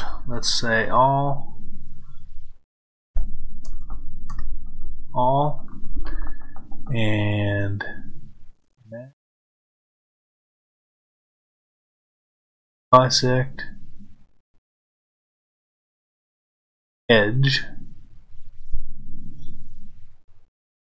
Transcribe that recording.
let's say all, and bisect edge